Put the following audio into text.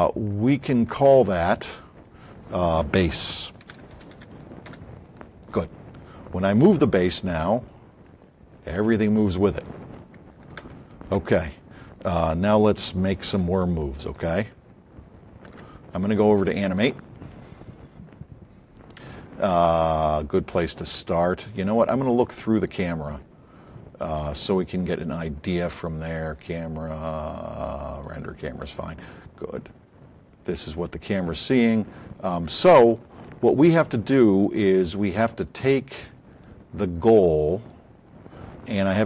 We can call that base. Good. When I move the base now, everything moves with it. Okay. Now let's make some more moves, okay? I'm going to go over to animate. Good place to start. You know what? I'm going to look through the camera so we can get an idea from there. Camera, render camera's fine. Good. This is what the camera's seeing. So what we have to do is we have to take the goal, and I have